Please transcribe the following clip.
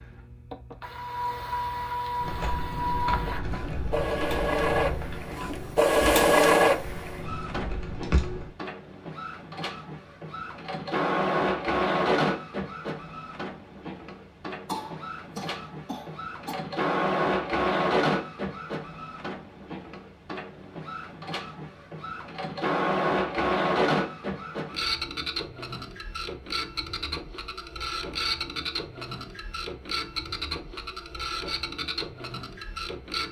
(no speech)